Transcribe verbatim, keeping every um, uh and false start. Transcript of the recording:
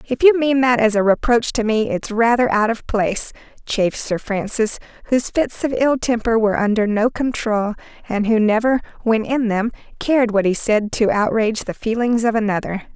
"If you mean that as a reproach to me, it's rather out of place," chafed Sir Francis, whose fits of ill temper were under no control, and who never, when in them, cared what he said to outrage the feelings of another.